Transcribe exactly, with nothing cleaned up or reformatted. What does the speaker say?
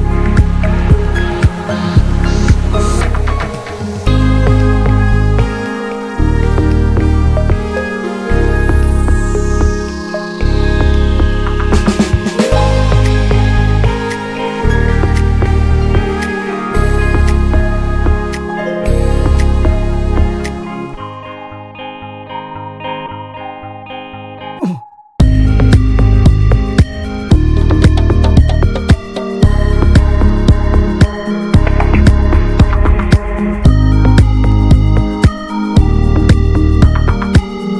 (no speech)